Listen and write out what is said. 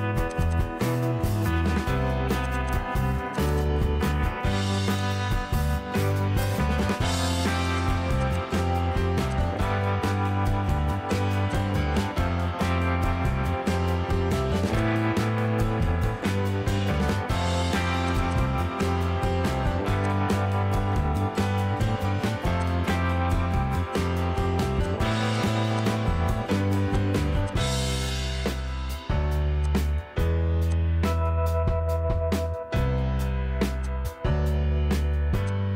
(no speech)